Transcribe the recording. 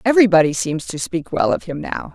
Everybody seems to speak well of him now.